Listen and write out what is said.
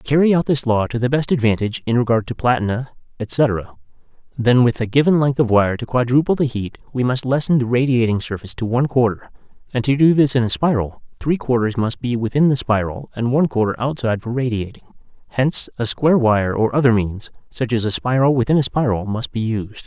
Carry out this law to the best advantage in regard to platina, etc. Then with a given length of wire to quadruple the heat, we must lessen the radiating surface to 1/4. And to do this in a spiral, 3/4 must be within the spiral and 1/4 outside for radiating. Hence, a square wire or other means, such as a spiral within a spiral, must be used.